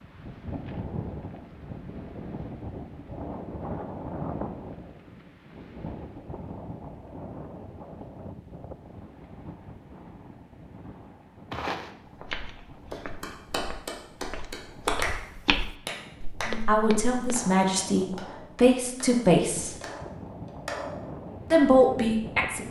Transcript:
I will tell His Majesty face to face. Then both be executed.